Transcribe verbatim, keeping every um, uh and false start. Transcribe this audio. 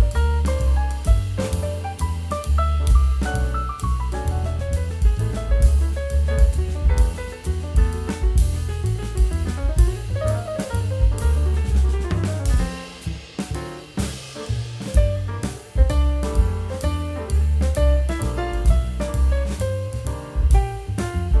(no speech)